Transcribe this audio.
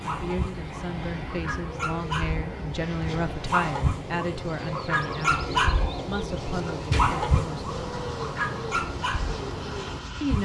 Bearded and sunburned faces, long hair, and generally rough attire, added to our unfriendly attitude, must have puzzled the